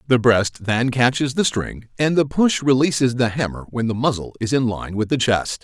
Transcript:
The breast then catches the string, and the push releases the hammer when the muzzle is in line with the chest.